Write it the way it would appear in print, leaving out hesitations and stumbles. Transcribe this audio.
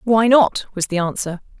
"Why not?" was the answer.